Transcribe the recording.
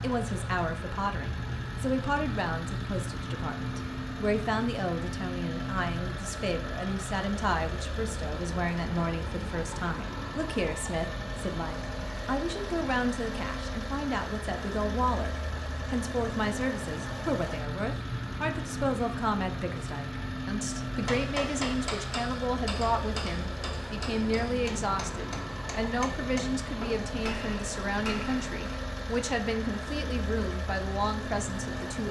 It was his hour for pottering, so he pottered round to the postage department, where he found the old Italian eyeing with disfavor a new satin tie which Bristow was wearing that morning for the first time. "Look here, Smith," said Mike, "I wish you'd go round to the cash and find out what's up with old Waller. Henceforth my services, for what they are worth, are at the disposal of Comrade Bickersdyke." And the great magazines which Hannibal had brought with him became nearly exhausted, and no provisions could be obtained from the surrounding country, which had been completely ruined by the long presence of the two